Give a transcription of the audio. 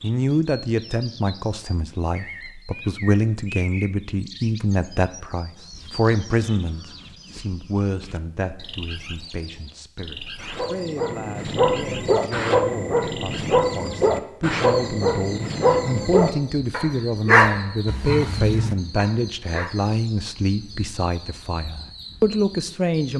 He knew that the attempt might cost him his life, but was willing to gain liberty even at that price, for imprisonment seemed worse than death to his impatient spirit. "Brave lad, asked the forester, pushing open the door and pointing to the figure of a man with a pale face and bandaged head lying asleep beside the fire. "You would look a stranger